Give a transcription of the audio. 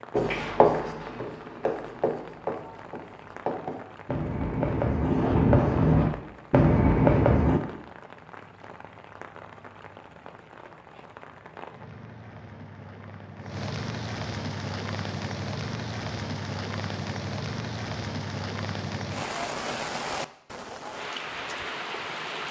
(no speech)